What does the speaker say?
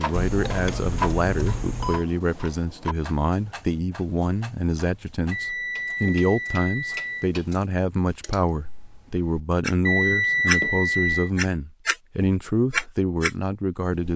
The writer adds of the latter, who clearly represents to his mind the evil one and his adjutants: in the old times they did not have much power, they were but annoyers and opposers of men, and in truth they were not regarded